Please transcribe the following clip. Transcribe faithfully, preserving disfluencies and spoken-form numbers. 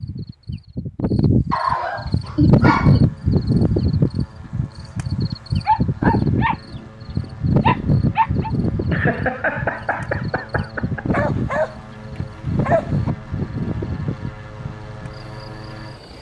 (no speech)